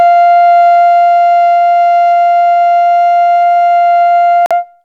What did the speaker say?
(no speech)